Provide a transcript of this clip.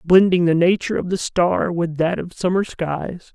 blending the nature of the star with that of summer skies.